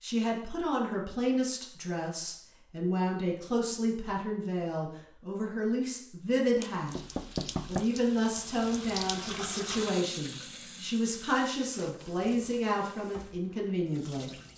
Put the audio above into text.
She had put on her plainest dress and wound a closely patterned veil over her least vivid hat, but even thus toned down for the situation, she was conscious of blazing out from it inconveniently.